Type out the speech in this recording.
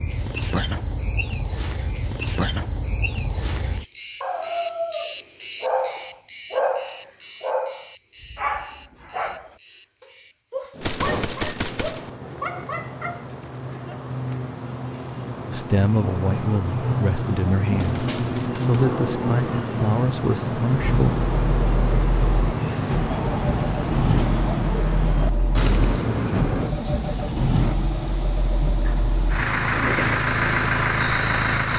Bueno. The stem of a white lily rested in her hand, so that the spike of flowers was on her shoulder.